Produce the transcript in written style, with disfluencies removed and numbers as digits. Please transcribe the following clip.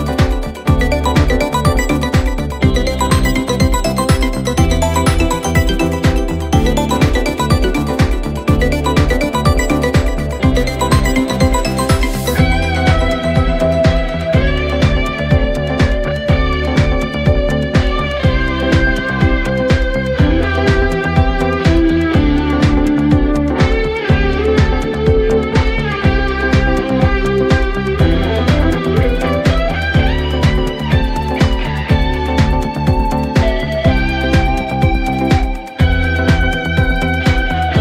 (no speech)